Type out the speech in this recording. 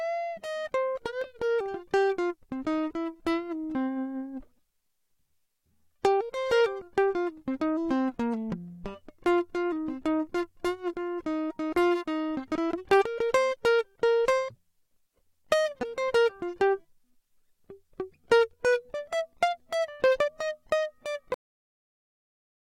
(no speech)